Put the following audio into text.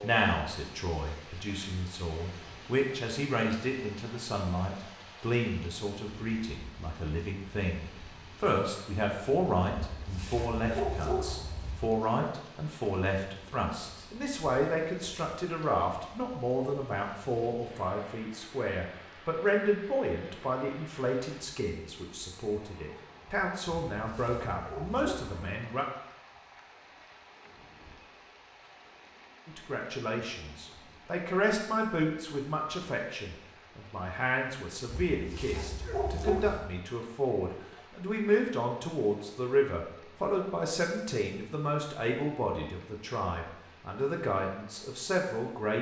"Now," said Troy, producing the sword, which, as he raised it into the sunlight, gleamed a sort of greeting, like a living thing. First we had 4 right and 4 left cuts, 4 right and 4 left thrusts. In this way they constructed a raft not more than about 4 or 5 feet square, but rendered buoyant by the inflated skins which supported it. Council now broke up, and most of the men congratulations. They caressed my boots with much affection, and my hands were severely kissed, to conduct me to a ford, and we moved on towards the river, followed by 17 of the most able-bodied of the tribe, under the guidance of several grey